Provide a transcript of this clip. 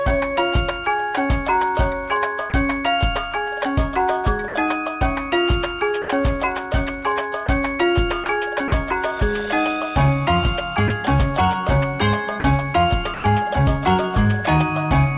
(no speech)